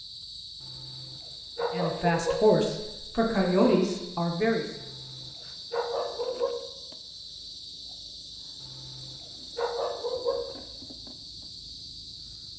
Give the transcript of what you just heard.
And fast horse, for coyotes are very.